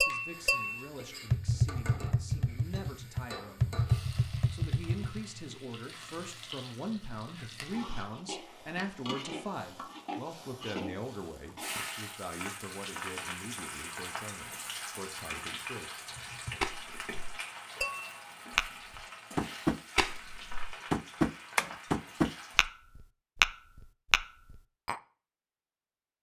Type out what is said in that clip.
His vixen relished him exceedingly, and seemed never to tire of him, so that he increased his order first from 1 pound to 3 pounds, and afterward to 5. Wealth looked at in the older way, which was valued for what it did immediately for its owner, for its height and strength.